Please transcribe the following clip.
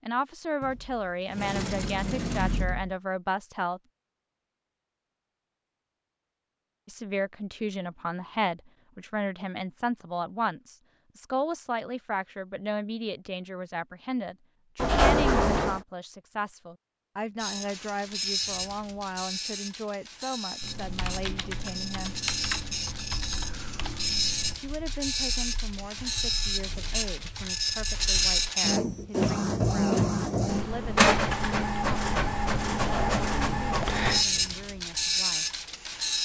an officer of artillery, a man of gigantic stature and of robust health, a severe contusion upon the head, which rendered him insensible at once. The skull was slightly fractured, but no immediate danger was apprehended. Trepanning was accomplished successfully. "I've not had a drive with you for a long while, and should enjoy it so much," said my lady, detaining him. He would have been taken for more than 60 years of age, from his perfectly white hair, his wrinkled brow, his livid lips, and the weariness of life.